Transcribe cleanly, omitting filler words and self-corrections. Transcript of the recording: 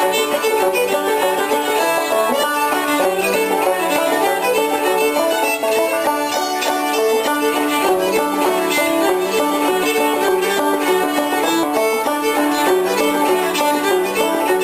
(no speech)